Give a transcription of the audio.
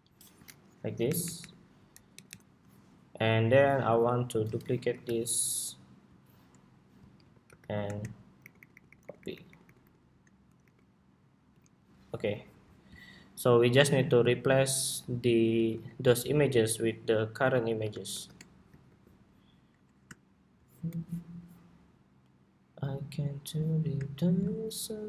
like this, and then I want to duplicate this and copy. Okay, so we just need to replace those images with the current images. I can't do this.